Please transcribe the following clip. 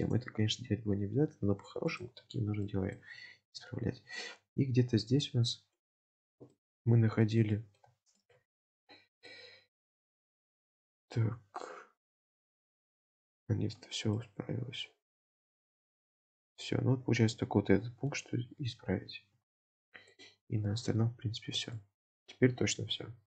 систему. Это, конечно, делать было не обязательно, но по-хорошему такие нужно дела исправлять. И где-то здесь у нас мы находили... Так. Нет, все исправилось. Все, ну вот получается только вот этот пункт, что исправить. И на остальном, в принципе, все. Теперь точно все.